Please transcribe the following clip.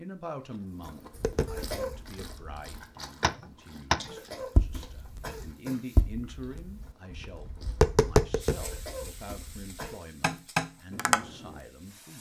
In about a month, I want to be a bride and continue Mr. Rochester. And in the interim, I shall myself look out for employment and an asylum for